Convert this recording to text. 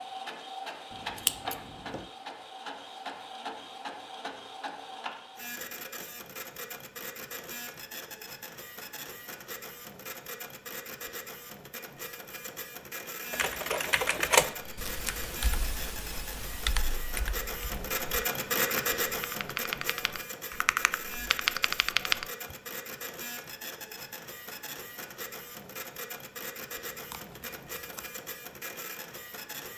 (no speech)